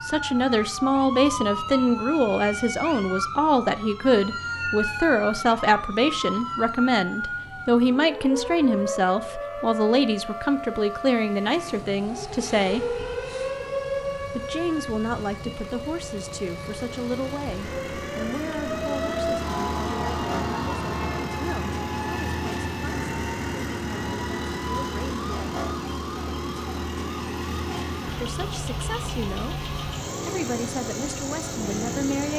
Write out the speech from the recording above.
Such another small basin of thin gruel as his own was all that he could, with thorough self-approbation, recommend, though he might constrain himself, while the ladies were comfortably clearing the nicer things, to say, "But James will not like to put the horses to for such a little way, and where are the whole horses for such success, you know. Everybody said that Mr. Weston would never marry